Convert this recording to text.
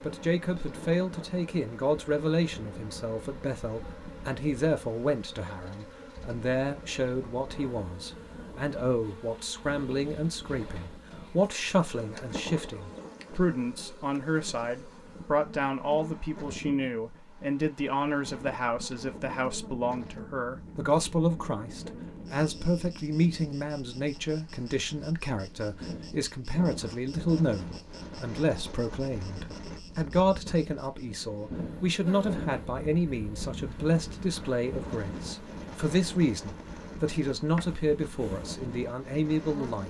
But Jacob had failed to take in God's revelation of himself at Bethel, and he therefore went to Haran, and there showed what he was. And oh, what scrambling and scraping, what shuffling and shifting. Prudence, on her side, brought down all the people she knew, and did the honors of the house as if the house belonged to her. The gospel of Christ, as perfectly meeting man's nature, condition, and character, is comparatively little known, and less proclaimed. Had God taken up Esau, we should not have had by any means such a blessed display of grace. For this reason, that he does not appear before us in the unamiable light